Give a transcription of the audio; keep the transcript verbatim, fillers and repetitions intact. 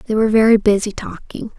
They were very busy talking.